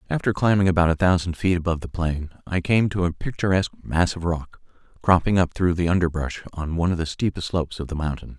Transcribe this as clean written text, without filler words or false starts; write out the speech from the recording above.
After climbing about 1,000 feet above the plain, I came to a picturesque mass of rock, cropping up through the underbrush on one of the steepest slopes of the mountain.